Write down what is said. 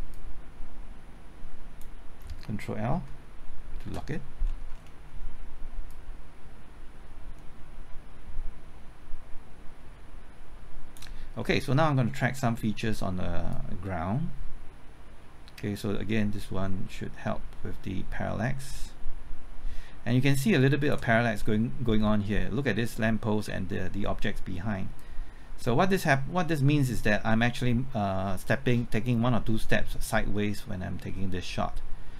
Control L to lock it. Okay, so now I'm going to track some features on the ground. Okay, so again, this one should help with the parallax. And you can see a little bit of parallax going on here. Look at this lamppost and the objects behind. So what this means is that I'm actually taking 1 or 2 steps sideways when I'm taking this shot.